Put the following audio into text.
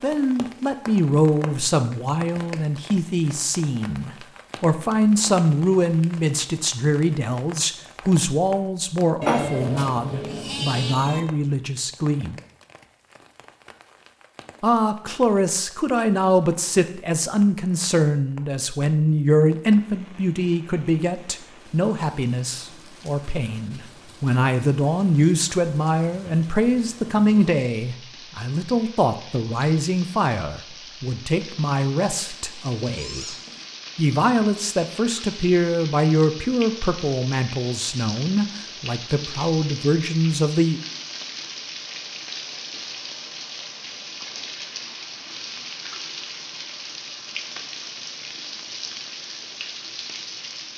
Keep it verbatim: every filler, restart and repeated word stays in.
Then let me rove some wild and heathy scene, or find some ruin midst its dreary dells, whose walls more awful nod by thy religious gleam. Ah, Chloris, could I now but sit as unconcerned as when your infant beauty could beget no happiness or pain. When I the dawn used to admire and praise the coming day, I little thought the rising fire would take my rest away. Ye violets that first appear by your pure purple mantles known, like the proud virgins of the